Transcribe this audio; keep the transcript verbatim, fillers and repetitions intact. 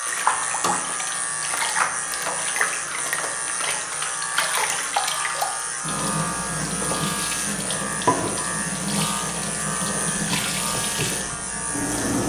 (no speech)